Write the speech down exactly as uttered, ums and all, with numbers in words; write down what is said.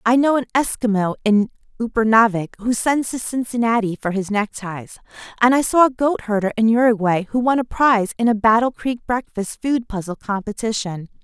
I know an Eskimo in Upernavik who sends to Cincinnati for his neckties, and I saw a goat herder in Uruguay who won a prize in a Battle Creek breakfast food puzzle competition.